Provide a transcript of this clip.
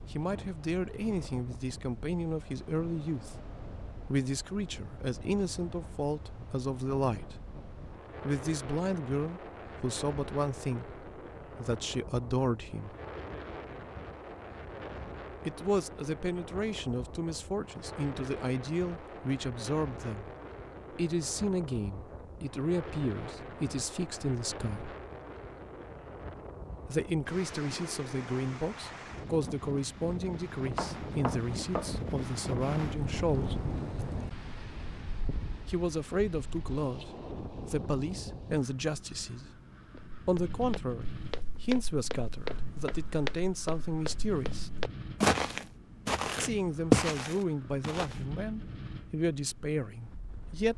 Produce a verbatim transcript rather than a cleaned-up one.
He might have dared anything with this companion of his early youth, with this creature as innocent of fault as of the light, with this blind girl who saw but one thing, that she adored him. It was the penetration of two misfortunes into the ideal which absorbed them. It is seen again, it reappears, it is fixed in the sky. The increased receipts of the green box caused a corresponding decrease in the receipts of the surrounding shows. He was afraid of two claws, the police and the justices. On the contrary, hints were scattered that it contained something mysterious. Seeing themselves ruined by the laughing man, they were despairing. Yet